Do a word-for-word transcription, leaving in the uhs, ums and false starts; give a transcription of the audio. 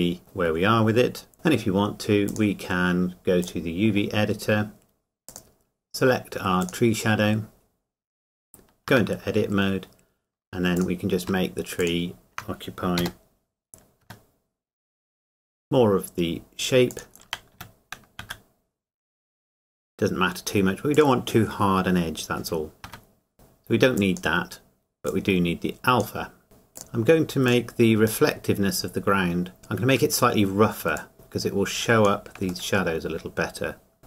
see where we are with it. And if you want to, we can go to the U V editor, select our tree shadow, go into edit mode, and then we can just make the tree occupy more of the shape. Doesn't matter too much, but we don't want too hard an edge, that's all. So we don't need that, but we do need the alpha. I'm going to make the reflectiveness of the ground, I'm going to make it slightly rougher because it will show up these shadows a little better.